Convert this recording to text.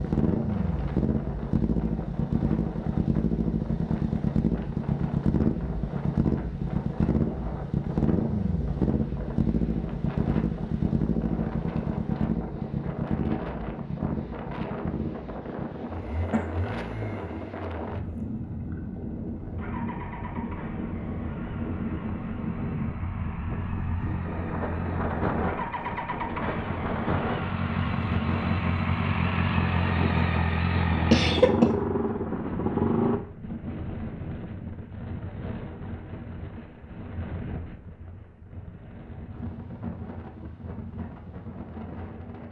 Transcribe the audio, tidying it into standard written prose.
(no speech)